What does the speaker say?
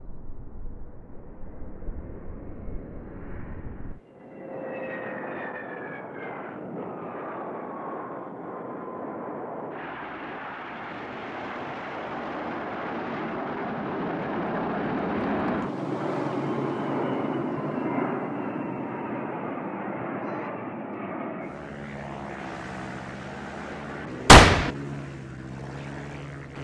(no speech)